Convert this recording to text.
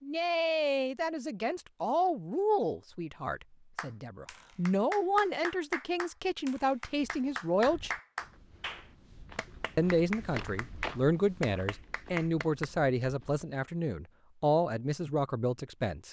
Nay, that is against all rule, sweetheart, said Deborah. No one enters the king's kitchen without tasting his royal 10 days in the country, learn good manners, and Newport society has a pleasant afternoon, all at Mrs. Rockerbilt's expense.